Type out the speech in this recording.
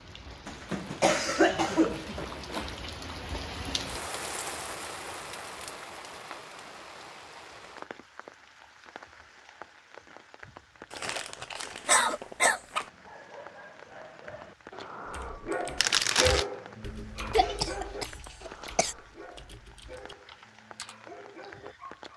(no speech)